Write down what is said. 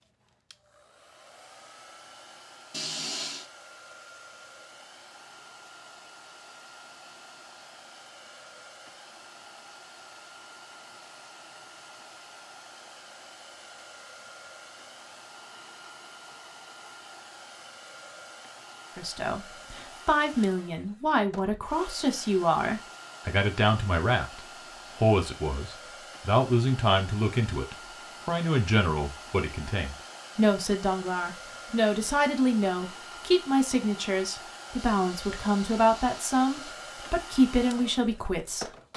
Christo. 5 million. Why, what a crossness you are. I got it down to my raft, whole as it was, without losing time to look into it, for I knew in general what it contained. No, said Danglars. No, decidedly no. Keep my signatures. The balance would come to about that sum, but keep it and we shall be quits.